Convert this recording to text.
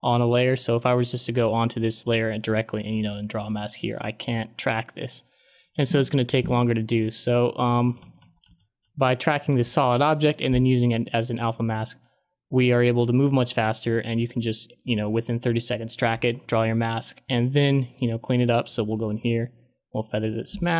on a layer. So if I was just to go onto this layer directly and, and draw a mask here, I can't track this. And so it's going to take longer to do. So by tracking this solid object and then using it as an alpha mask, we are able to move much faster, and you can just, within 30 seconds track it, draw your mask, and then, clean it up. So we'll go in here, we'll feather this mask.